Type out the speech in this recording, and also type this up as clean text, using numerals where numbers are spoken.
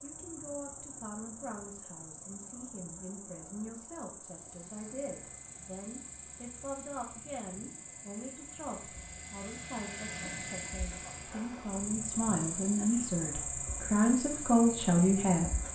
You can go up to Farmer Brown's house and see him in prison yourself, just as I did. Then it fogged off again, only to drop out of sight as expected. Then Solomon smiled and answered, "Crowns of gold shall you have,